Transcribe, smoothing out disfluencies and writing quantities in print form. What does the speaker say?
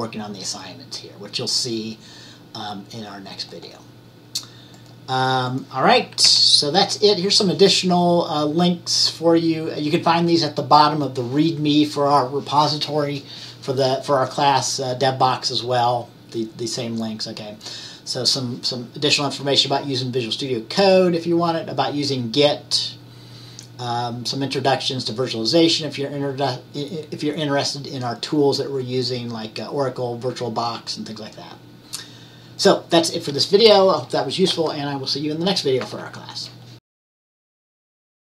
working on the assignments here, which you'll see in our next video. All right, so that's it. Here's some additional links for you. You can find these at the bottom of the README for our repository for our class DevBox as well. The same links. Okay, so some additional information about using Visual Studio Code if you want it, about using Git, some introductions to virtualization if you're interested in our tools that we're using, like Oracle, VirtualBox, and things like that. So that's it for this video. I hope that was useful, and I will see you in the next video for our class.